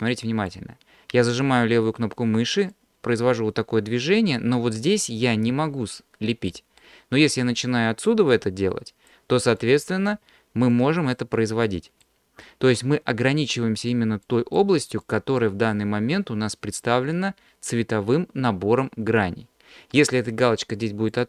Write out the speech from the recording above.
Смотрите внимательно. Я зажимаю левую кнопку мыши, произвожу вот такое движение, но вот здесь я не могу лепить. Но если я начинаю отсюда это делать, то, соответственно, мы можем это производить. То есть мы ограничиваемся именно той областью, которая в данный момент у нас представлена цветовым набором граней. Если эта галочка здесь будет